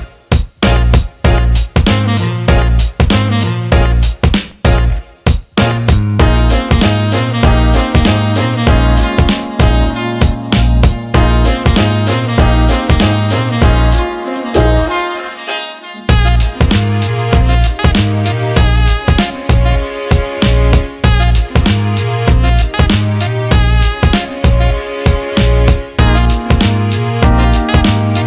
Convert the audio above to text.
(no speech)